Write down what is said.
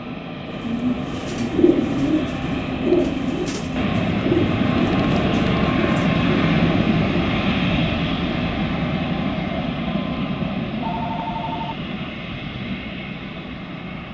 (no speech)